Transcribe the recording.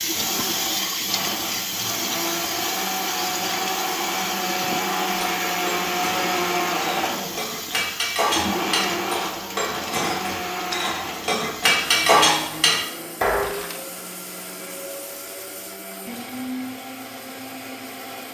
(no speech)